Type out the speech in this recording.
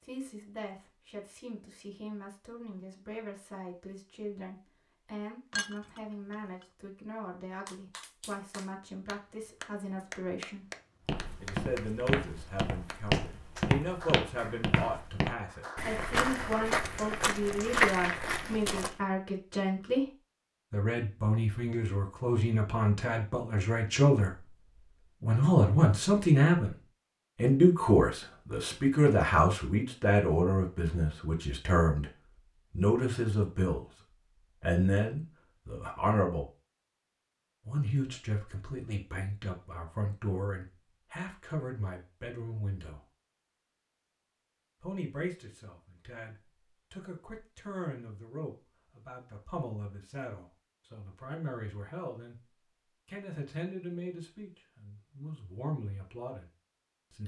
Since his death, she had seemed to see him as turning his braver side to his children, and as not having managed to ignore the ugly, quite so much in practice as in aspiration. It is said the noses have been counted. Enough votes have been bought to pass it. I think one ought to be liberal, Mrs. argued gently. The red, bony fingers were closing upon Tad Butler's right shoulder, when all at once something happened. In due course, the Speaker of the House reached that order of business which is termed notices of bills, and then the Honorable. One huge strip completely banked up our front door and half covered my bedroom window. Pony braced herself, and Tad took a quick turn of the rope about the pommel of his saddle. So the primaries were held, and Kenneth attended and made a speech, and was warmly applauded.